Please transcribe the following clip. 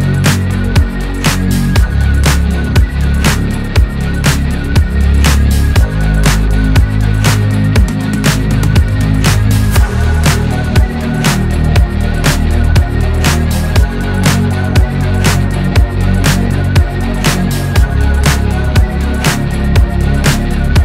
(no speech)